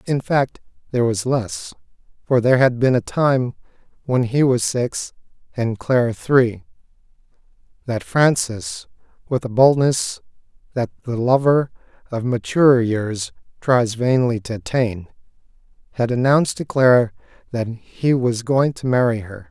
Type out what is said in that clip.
In fact, there was less, for there had been a time when he was 6 and Claire 3, that Francis, with a boldness that the lover of mature years tries vainly to attain, had announced to Claire that he was going to marry her.